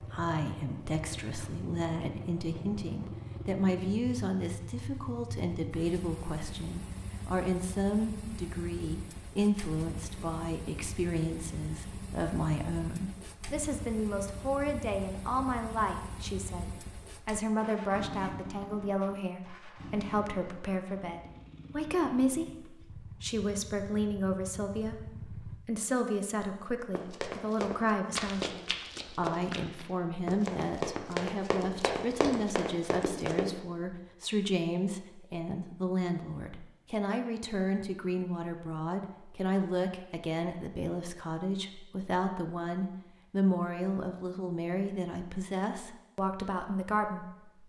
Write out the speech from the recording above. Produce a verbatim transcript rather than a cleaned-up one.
I am dexterously led into hinting that my views on this difficult and debatable question are in some degree influenced by experiences of my own. This has been the most horrid day in all my life, she said, as her mother brushed out the tangled yellow hair and helped her prepare for bed. Wake up, Missy, she whispered, leaning over Sylvia, and Sylvia sat up quickly with a little cry of astonishment. I inform him that I have left written messages upstairs for Sir James and the landlord. Can I return to Greenwater Broad? Can I look again at the bailiff's cottage without the one memorial of little Mary that I possess? Walked about in the garden,